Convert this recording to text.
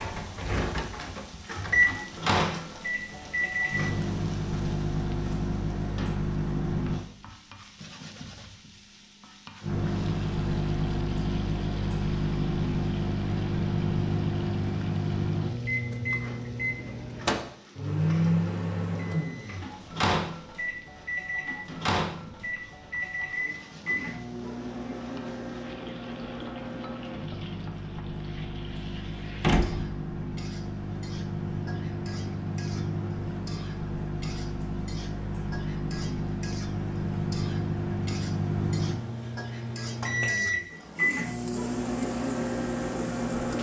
(no speech)